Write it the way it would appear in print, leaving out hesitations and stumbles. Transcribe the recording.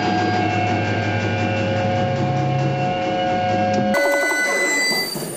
(no speech)